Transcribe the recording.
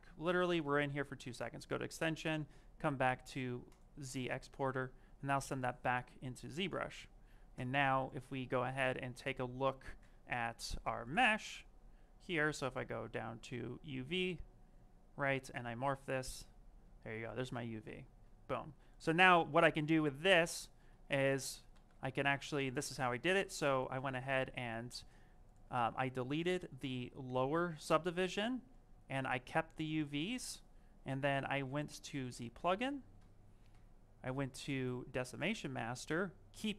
Literally, we're in here for 2 seconds. Go to extension, come back to Z exporter, and now send that back into ZBrush. And now if we go ahead and take a look at our mesh here, so if I go down to UV, right, and I morph this, there you go, there's my UV. Boom. So now what I can do with this is I can actually, this is how I did it. So I went ahead and I deleted the lower subdivision and I kept the UVs, and then I went to Z plugin. I went to Decimation Master, keep